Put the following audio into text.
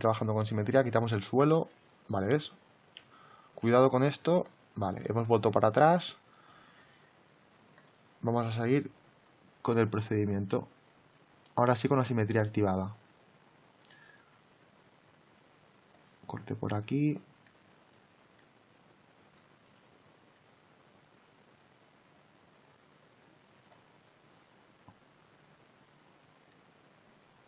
trabajando con simetría, quitamos el suelo. Vale, ¿ves? Cuidado con esto. Vale, hemos vuelto para atrás. Vamos a seguir con el procedimiento. Ahora sí con la simetría activada. Corte por aquí.